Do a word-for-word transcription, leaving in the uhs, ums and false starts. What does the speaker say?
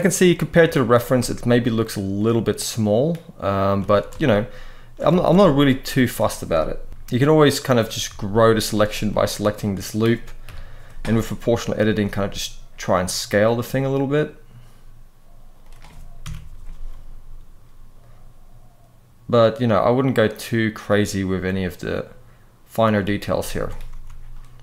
I can see compared to the reference, it maybe looks a little bit small, um, but you know, I'm, I'm not really too fussed about it. You can always kind of just grow the selection by selecting this loop, and with proportional editing, kind of just try and scale the thing a little bit. But you know, I wouldn't go too crazy with any of the finer details here.